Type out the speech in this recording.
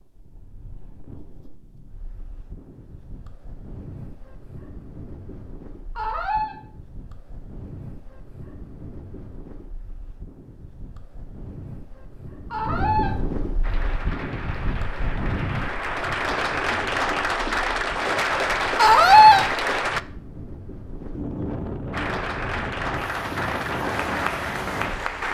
(no speech)